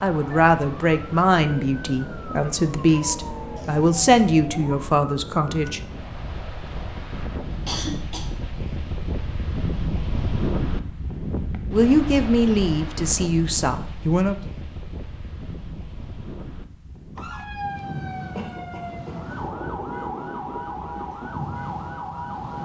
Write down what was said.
"I would rather break mine, Beauty," answered the beast. "I will send you to your father's cottage." "Will you give me leave to see you sup?" "You want up?"